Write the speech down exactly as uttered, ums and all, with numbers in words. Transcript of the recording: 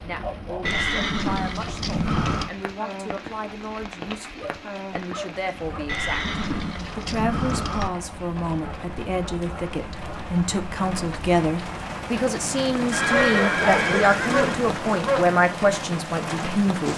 Now, all these steps require much thought, and we want to apply the knowledge usefully, and we should therefore be exact. The travelers paused for a moment at the edge of the thicket, and took counsel together. Because it seems to me that we are coming to a point where my questions might be painful